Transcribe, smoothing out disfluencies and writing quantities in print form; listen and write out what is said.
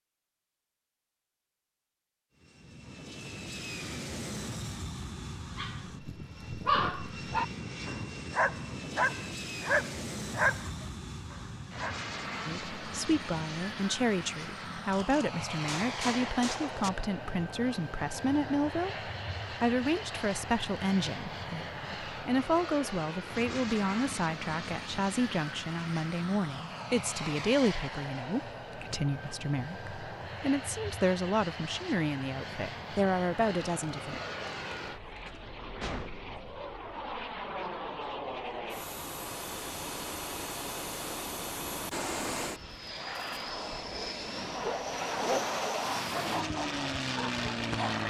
Sweetbriar and Cherry Tree. How about it, Mr. Merrick? Have you plenty of competent printers and pressmen at Millville? I've arranged for a special engine, and if all goes well, the freight will be on the sidetrack at Chazy Junction on Monday morning. It's to be a daily paper, you know, continued Mr. Merrick. And it seems there's a lot of machinery in the outfit. There are about a dozen different.